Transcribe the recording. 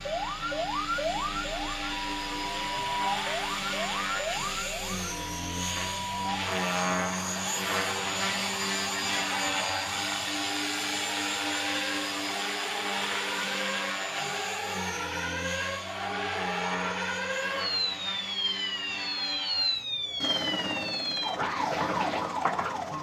(no speech)